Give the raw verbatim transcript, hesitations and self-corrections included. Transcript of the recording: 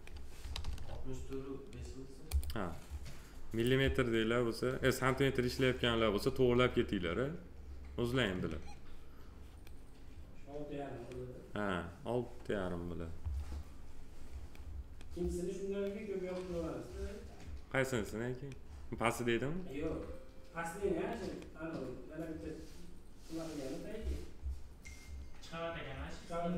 oltmish to'rt besh bo'lsa. Ha. Millimetr deylar bo'lsa, e santimetr ishlayotganlar bo'lsa, to'g'rilab ketinglar, a. O'zlang bilan. olti yarim bo'ladi. Ha, olti yarim bo'ladi. Ikkinchisini shundan ko'p yopib qo'yamiz-da. Qaysinisini ayting? Pasti deydimi? Yo'q. Pastini yaxshi, ana, mana bitta nima qilganimiz ayting. Chiqavat ekan, chiqavat.